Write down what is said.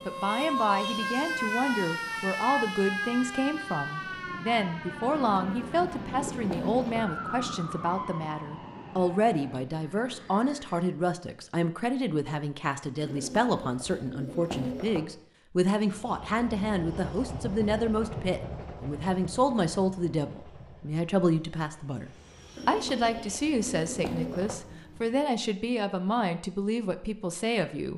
But by and by he began to wonder where all the good things came from. Then, before long, he fell to pestering the old man with questions about the matter. Already, by diverse, honest-hearted rustics, I am credited with having cast a deadly spell upon certain unfortunate pigs, with having fought hand-to-hand with the hosts of the nethermost pit, and with having sold my soul to the devil. May I trouble you to pass the butter? I should like to see you, says St. Nicholas, for then I should be of a mind to believe what people say of you.